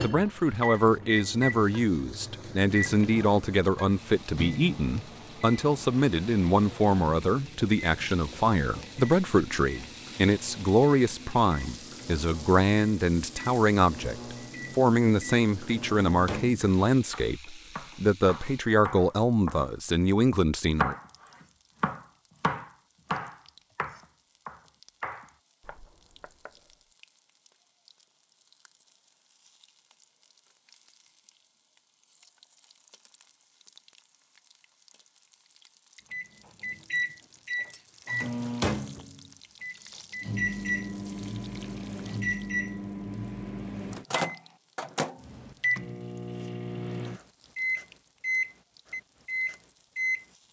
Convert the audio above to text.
The breadfruit, however, is never used, and is indeed altogether unfit to be eaten until submitted in one form or other to the action of fire. The breadfruit tree, in its glorious prime, is a grand and towering object, forming the same feature in a Marquesan landscape that the patriarchal elm does in New England scenery.